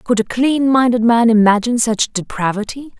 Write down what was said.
Could a clean-minded man imagine such depravity?